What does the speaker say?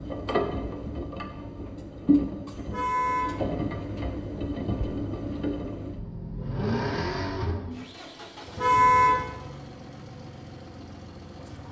(no speech)